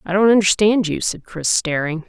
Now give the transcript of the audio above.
"I don't understand you," said Chris, staring.